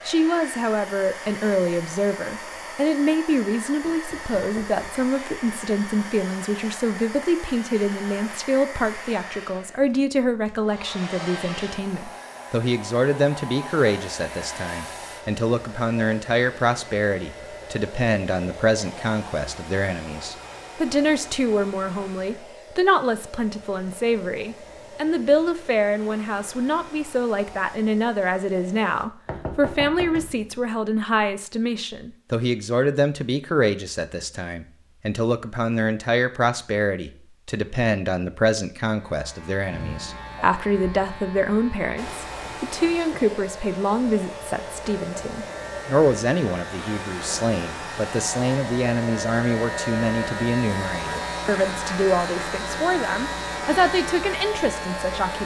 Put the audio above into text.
She was, however, an early observer, and it may be reasonably supposed that some of the incidents and feelings which are so vividly painted in the Mansfield Park theatricals are due to her recollections of these entertainments. Though he exhorted them to be courageous at this time, and to look upon their entire prosperity, to depend on the present conquest of their enemies. The dinners, too, were more homely, though not less plentiful and savory, and the bill of fare in one house would not be so like that in another as it is now, for family receipts were held in high estimation. Though he exhorted them to be courageous at this time, and to look upon their entire prosperity, to depend on the present conquest of their enemies. After the death of their own parents, the two young Coopers paid long visits at Steventon. Nor was any one of the Hebrews slain, but the slain of the enemy's army were too many to be enumerated. Servants to do all these things for them, as that they took an interest in such occupations.